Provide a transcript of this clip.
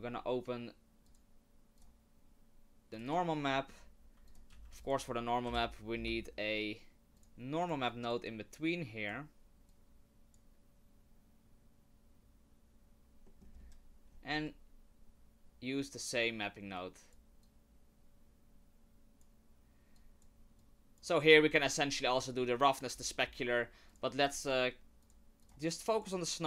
We're gonna open the normal map. Of course, for the normal map, we need a normal map node in between here. And use the same mapping node. So here we can essentially also do the roughness, the specular, but let's just focus on the snow.